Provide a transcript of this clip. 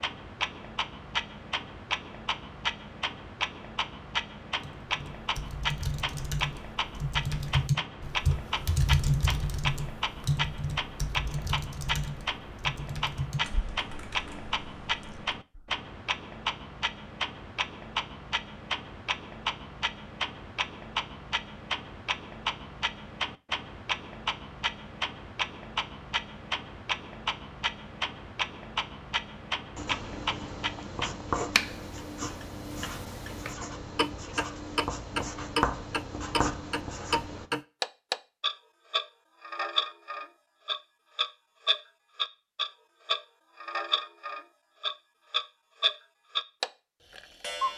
(no speech)